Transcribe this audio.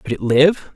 But it live?